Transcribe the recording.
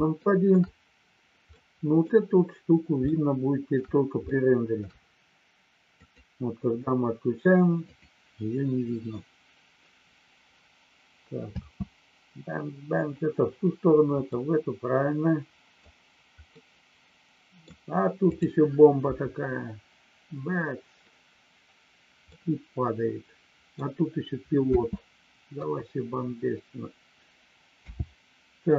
Ламп-1. Ну вот эту вот штуку видно будет только при рендере. Вот когда мы отключаем, ее не видно. Так. Бэм, это в ту сторону, это в эту, правильно. А тут еще бомба такая. Бэц. И падает. А тут еще пилот. Да вообще бомбесно.